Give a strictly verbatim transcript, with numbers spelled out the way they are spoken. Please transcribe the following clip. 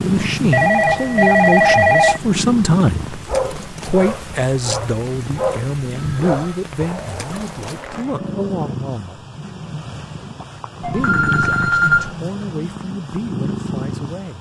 The machine clung there motionless for some time, quite as though the airman knew that Van Allen would like to look a long while. The wing is actually torn away from the bee when it flies away.